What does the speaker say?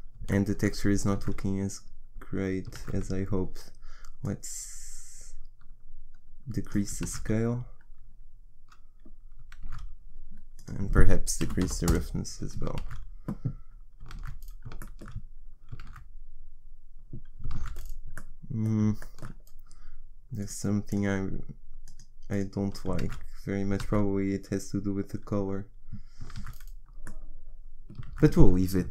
and the texture is not looking as great as I hoped. Let's decrease the scale and perhaps decrease the roughness as well. There's something I don't like very much. Probably it has to do with the color, but we'll leave it.